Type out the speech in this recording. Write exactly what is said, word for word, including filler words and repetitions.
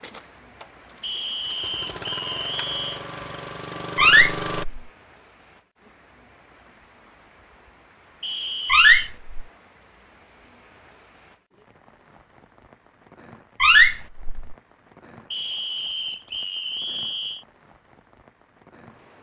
(no speech)